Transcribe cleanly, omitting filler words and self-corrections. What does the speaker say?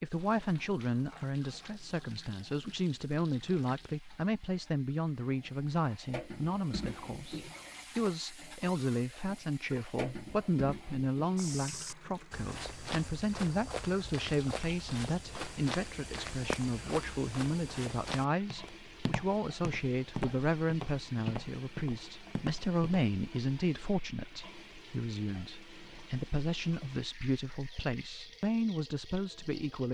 If the wife and children are in distressed circumstances, which seems to be only too likely, I may place them beyond the reach of anxiety, anonymously of course. He was elderly, fat and cheerful, buttoned up in a long black frock coat, and presenting that closely shaven face and that inveterate expression of watchful humility about the eyes, which we all associate with the reverend personality of a priest. "Mr. Romayne is indeed fortunate," he resumed, "in the possession of this beautiful place." Romayne was disposed to be equally